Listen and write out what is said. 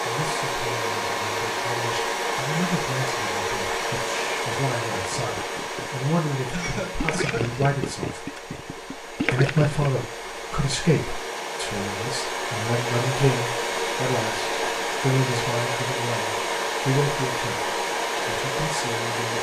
This is another dancing which is lying outside, and wondering if it could possibly right itself, and if my father could escape its release. And when he came, at last, filling his mind with the light, he went to a tent, which you can see in the